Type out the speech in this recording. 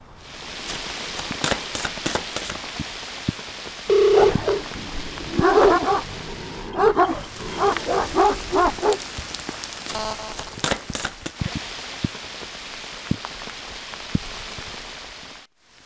(no speech)